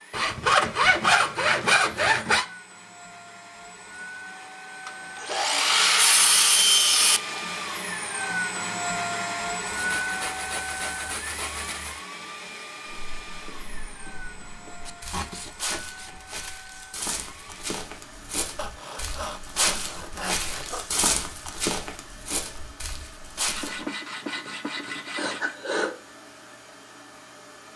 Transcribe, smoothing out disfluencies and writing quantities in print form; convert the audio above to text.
(no speech)